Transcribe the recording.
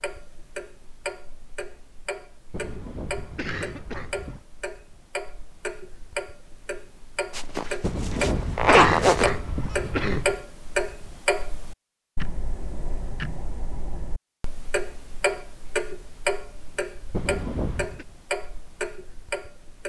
(no speech)